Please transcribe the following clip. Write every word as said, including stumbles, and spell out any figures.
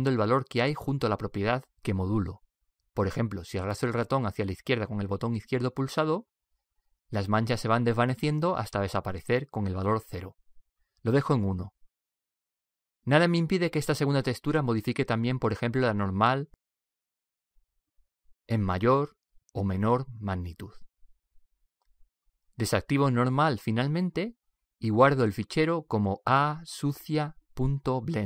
el valor que hay junto a la propiedad que modulo. Por ejemplo, si arrastro el ratón hacia la izquierda con el botón izquierdo pulsado, las manchas se van desvaneciendo hasta desaparecer con el valor cero. Lo dejo en uno. Nada me impide que esta segunda textura modifique también, por ejemplo, la normal en mayor o menor magnitud. Desactivo normal finalmente y guardo el fichero como a sucia punto blend.